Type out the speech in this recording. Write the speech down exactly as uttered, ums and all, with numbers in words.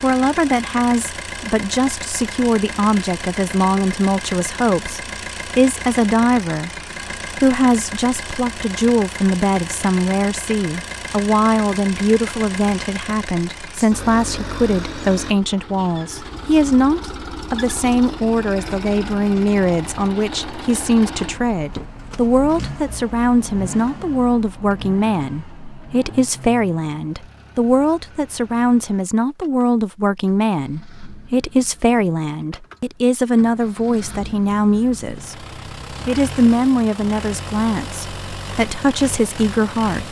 For a lover that has but just secured the object of his long and tumultuous hopes is as a diver who has just plucked a jewel from the bed of some rare sea. A wild and beautiful event had happened since last he quitted those ancient walls. He is not of the same order as the laboring myriads on which he seems to tread. The world that surrounds him is not the world of working man. It is fairyland. The world that surrounds him is not the world of working man. It is fairyland. It is of another voice that he now muses. It is the memory of another's glance that touches his eager heart.